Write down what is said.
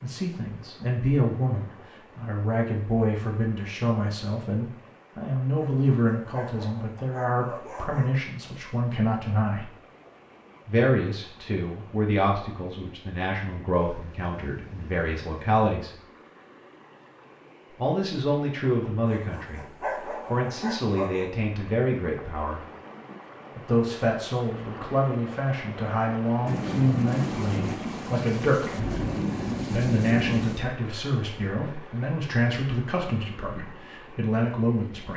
see things, and be a woman. A ragged boy forbidden to show myself, and I am no believer in occultism, but there are premonitions which one cannot deny. Various, too, were the obstacles which the national growth encountered in various localities. All this is only true of the mother country, for in Sicily they attained to very great power. But those fat souls were cleverly fashioned to hide a long, keen knife blade, like a dirk. Then the National Detective Service Bureau, and then was transferred to the Customs Department, Atlantic Lowlands branch.